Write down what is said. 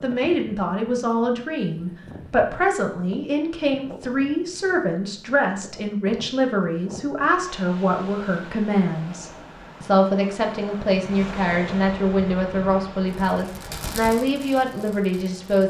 The maiden thought it was all a dream, but presently in came 3 servants dressed in rich liveries, who asked her what were her commands. Myself, with accepting a place in your carriage and at your window at the Rospoli Palace, and I leave you at liberty to dispose